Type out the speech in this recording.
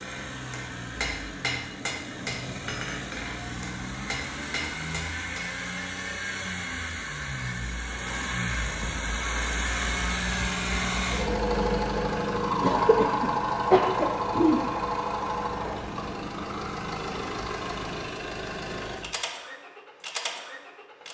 (no speech)